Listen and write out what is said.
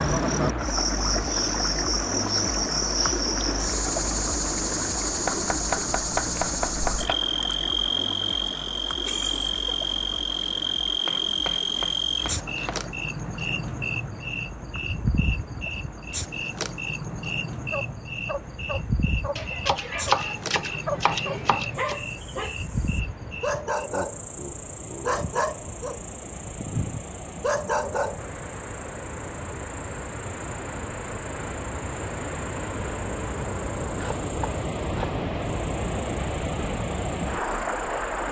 (no speech)